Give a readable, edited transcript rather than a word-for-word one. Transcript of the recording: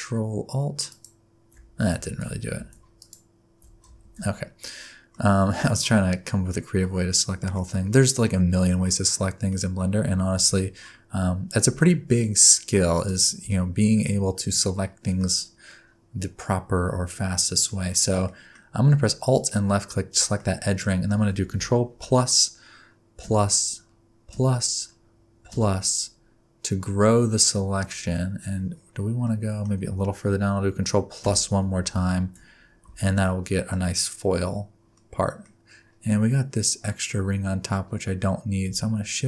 Control-Alt. That didn't really do it. Okay. I was trying to come up with a creative way to select that whole thing. There's like a million ways to select things in Blender, and honestly, that's a pretty big skill, is, you know, being able to select things the proper or fastest way. So I'm going to press Alt and left click to select that edge ring, and then I'm going to do Control plus to grow the selection. And do we want to go maybe a little further down? I'll do Control plus one more time, and that will get a nice foil part. And we got this extra ring on top, which I don't need, so I'm going to shift